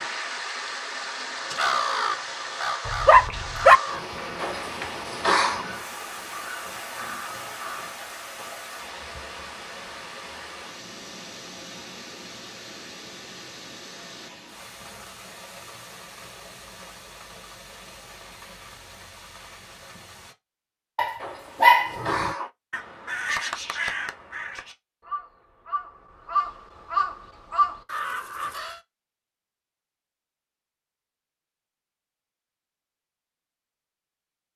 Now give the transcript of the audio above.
(no speech)